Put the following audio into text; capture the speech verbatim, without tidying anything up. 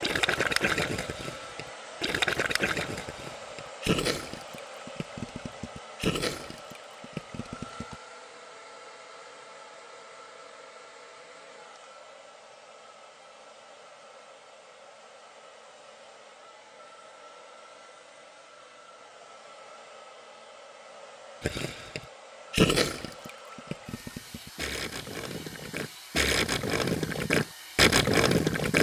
(no speech)